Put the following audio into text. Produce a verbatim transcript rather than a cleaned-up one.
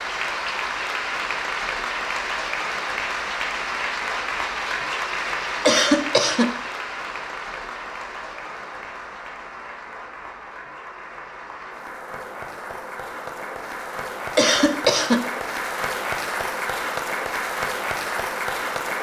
(no speech)